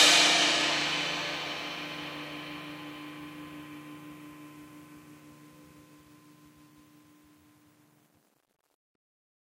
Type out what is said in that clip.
(no speech)